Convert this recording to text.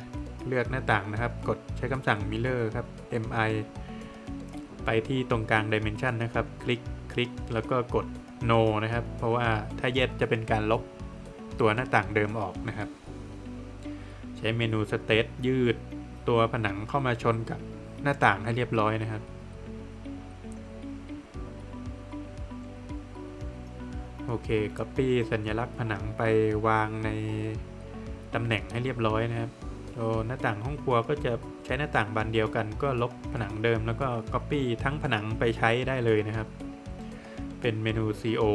เลือกหน้าต่างนะครับกดใช้คำสั่ง Mirror ครับ MI ไปที่ตรงกลาง Dimension นะครับคลิกแล้วก็กด No นะครับเพราะว่าถ้า Yes จะเป็นการลบตัวหน้าต่างเดิมออกนะครับใช้เมนู State ยืดตัวผนังเข้ามาชนกับหน้าต่างให้เรียบร้อยนะครับโอเค Copy สัญลักษณ์ผนังไปวางในตำแหน่งให้เรียบร้อยนะครับหน้าต่างห้องครัวก็จะใช้หน้าต่างบานเดียวกันก็ลบผนังเดิมแล้วก็ Copy ทั้งผนังไปใช้ได้เลยนะครับเป็นเมนู CO